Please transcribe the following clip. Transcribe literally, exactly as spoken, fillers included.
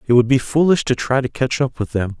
It would be foolish to try to catch up with them.